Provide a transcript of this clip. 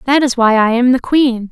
That is why I am the queen.